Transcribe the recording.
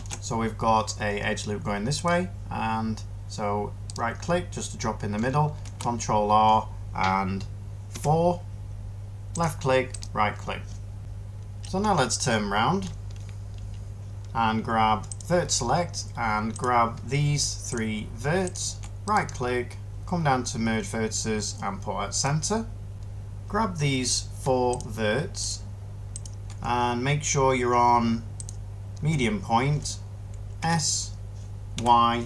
So we've got a edge loop going this way, and so right click just to drop in the middle, Control R and 4, left click, right click. So now let's turn around and grab vert select and grab these 3 verts, right click, come down to merge vertices and put at center. Grab these 4 verts and make sure you're on medium point, S, Y